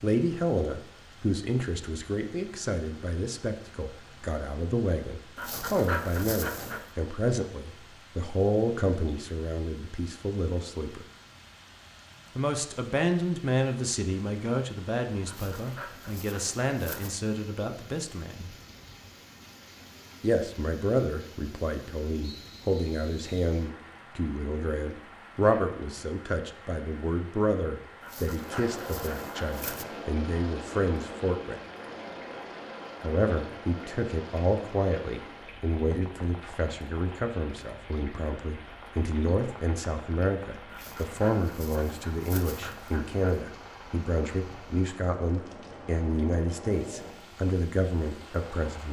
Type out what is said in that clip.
Lady Helena, whose interest was greatly excited by this spectacle, got out of the wagon, followed by Mary, and presently the whole company surrounded the peaceful little sleeper. The most abandoned man of the city may go to the bad newspaper and get a slander inserted about the best man. Yes, my brother, replied Colleen, holding out his hand to Little Dran. Robert was so touched by the word brother that he kissed the black child, and they were friends forthwith. However, he took it all quietly and waited for the professor to recover himself, going promptly into North and South America. The former belongs to the English in Canada, New Brunswick, New Scotland, and the United States under the government of President